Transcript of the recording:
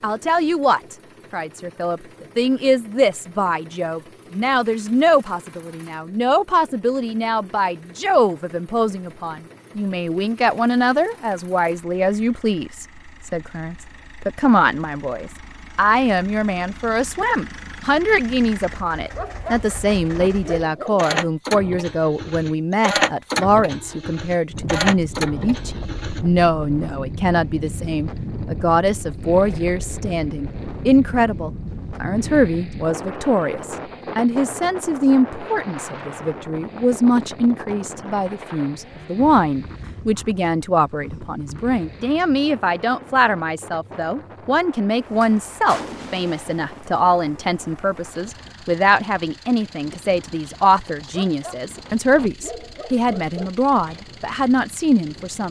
"I'll tell you what," cried Sir Philip. "The thing is this, by Jove. Now there's no possibility now, by Jove, of imposing upon." "You may wink at one another as wisely as you please," said Clarence. "But come on, my boys. I am your man for a swim. 100 guineas upon it." Not the same Lady Delacour whom 4 years ago, when we met at Florence, you compared to the Venus de Medici. No, it cannot be the same. A goddess of 4 years' standing. Incredible. Clarence Hervey was victorious, and his sense of the importance of this victory was much increased by the fumes of the wine, which began to operate upon his brain. Damn me if I don't flatter myself, though. One can make oneself famous enough to all intents and purposes without having anything to say to these author geniuses. And Hervey's. He had met him abroad, but had not seen him for some